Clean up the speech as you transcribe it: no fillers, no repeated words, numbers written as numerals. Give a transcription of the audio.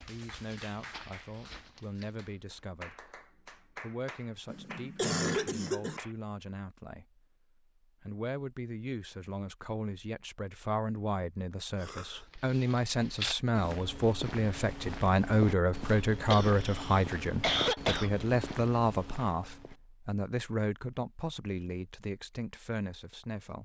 These, no doubt, I thought, will never be discovered. The working of such deep knowledge would involve too large an outlay. And where would be the use as long as coal is yet spread far and wide near the surface? Only my sense of smell was forcibly affected by an odour of protocarburet of hydrogen, that we had left the lava path, and that this road could not possibly lead to the extinct furnace of Snæfell.